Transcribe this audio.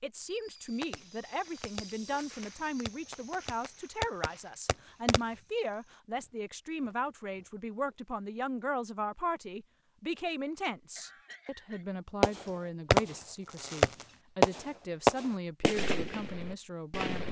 It seemed to me that everything had been done from the time we reached the workhouse to terrorize us, and my fear, lest the extreme of outrage would be worked upon the young girls of our party, became intense. It had been applied for in the greatest secrecy. A detective suddenly appeared to accompany Mr. O'Brien